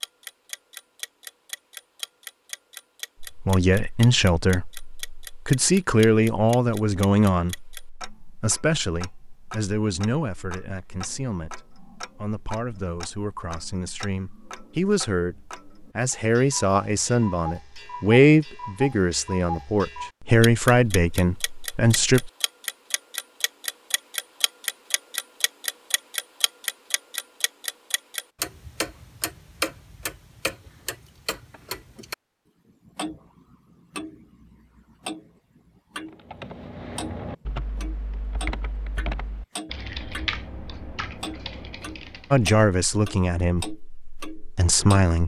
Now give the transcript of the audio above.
while yet in shelter, could see clearly all that was going on, especially as there was no effort at concealment on the part of those who were crossing the stream. He was heard as Harry saw a sunbonnet waved vigorously on the porch. Harry fried bacon and stripped Jarvis looking at him and smiling.